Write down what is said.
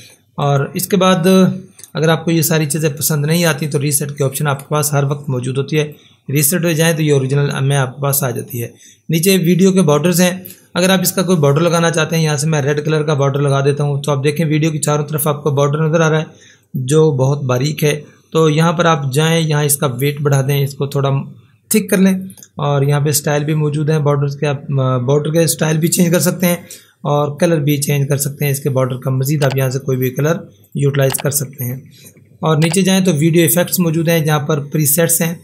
और इसके बाद अगर आपको ये सारी चीज़ें पसंद नहीं आती तो रीसेट की ऑप्शन आपके पास हर वक्त मौजूद होती है। रीसेट हो जाए तो ये ओरिजिनल में आपके पास आ जाती है। नीचे वीडियो के बॉर्डर्स हैं, अगर आप इसका कोई बॉर्डर लगाना चाहते हैं, यहाँ से मैं रेड कलर का बॉर्डर लगा देता हूँ। तो आप देखें वीडियो की चारों तरफ आपको बॉर्डर नज़र आ रहा है जो बहुत बारीक है। तो यहाँ पर आप जाएँ, यहाँ इसका वेट बढ़ा दें, इसको थोड़ा थिक कर लें और यहाँ पे स्टाइल भी मौजूद है बॉर्डर्स के। आप बॉर्डर के स्टाइल भी चेंज कर सकते हैं और कलर भी चेंज कर सकते हैं इसके बॉर्डर का। मज़ीद आप यहाँ से कोई भी कलर यूटिलाइज़ कर सकते हैं। और नीचे जाएं तो वीडियो इफ़ेक्ट्स मौजूद हैं जहाँ पर प्रीसेट्स हैं।